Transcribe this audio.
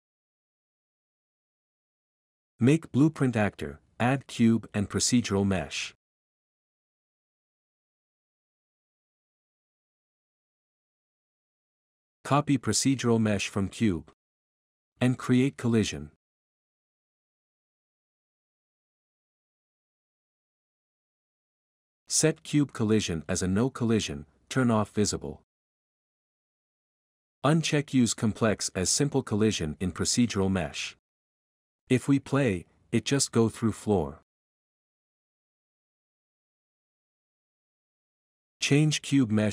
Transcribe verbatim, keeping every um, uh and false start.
Make Blueprint Actor, add cube and procedural mesh. Copy procedural mesh from cube. And create collision. Set cube collision as a no collision, turn off visible. Uncheck use complex as simple collision in procedural mesh. If we play, it just go through floor. Change cube mesh